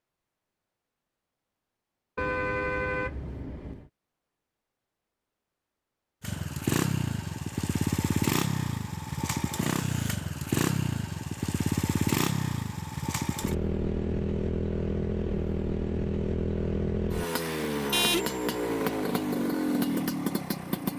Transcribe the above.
(no speech)